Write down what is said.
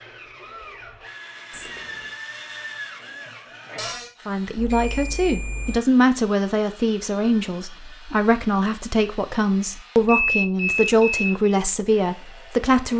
Find that you like her too. It doesn't matter whether they are thieves or angels. I reckon I'll have to take what comes. The rocking and the jolting grew less severe. The clattering